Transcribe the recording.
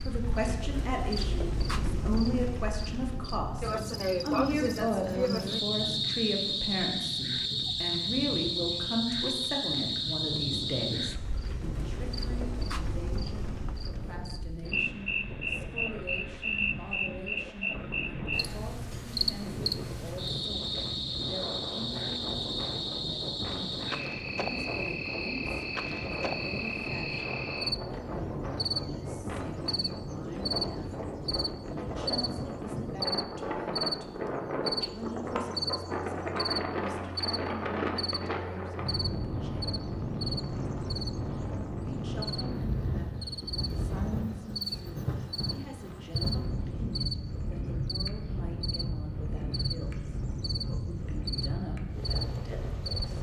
So the question at issue is only a question of cost. Here's a forest tree of the parents, and really we'll come to a settlement one of these days. Trickery, evasion, procrastination, spoliation, moderation, and false pretenses of all sorts. There are